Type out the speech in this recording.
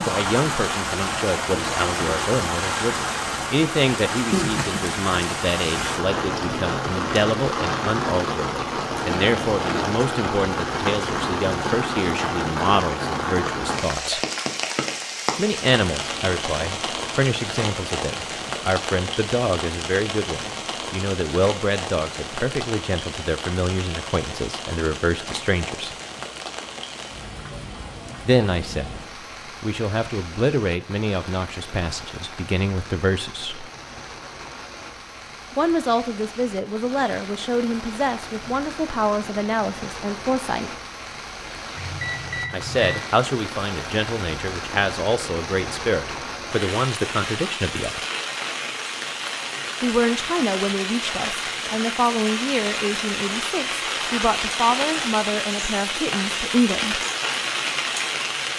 Why a young person cannot judge what is Allegorical and what is literal. Anything that he receives into his mind at that age is likely to become indelible and unalterable, and therefore it is most important that the tales which the young first hear should be models of virtuous thoughts. Many animals, I reply, furnish examples of them. Our friend the dog is a very good one. You know that well-bred dogs are perfectly gentle to their familiars and acquaintances, and the reverse to strangers. Then, I said, we shall have to obliterate many obnoxious passages, beginning with the verses. One result of this visit was a letter which showed him possessed with wonderful powers of analysis and foresight. I said, how shall we find a gentle nature which has also a great spirit? For the one is the contradiction of the other. We were in China when they reached us, and the following year, 1886, we brought the father, mother, and a pair of kittens to England.